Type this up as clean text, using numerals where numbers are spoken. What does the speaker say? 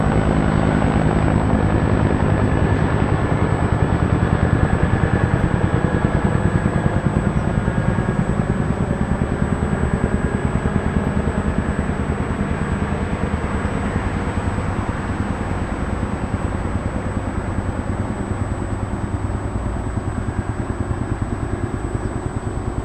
(no speech)